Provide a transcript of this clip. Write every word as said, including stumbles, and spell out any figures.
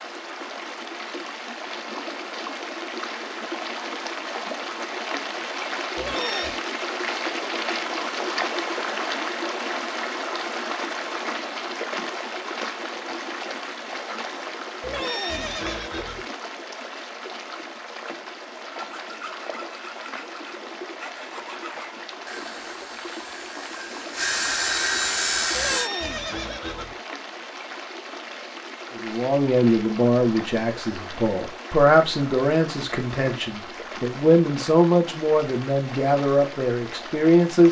Long end of the barn which acts as a pole. Perhaps in Dorance's contention that women so much more than men gather up their experiences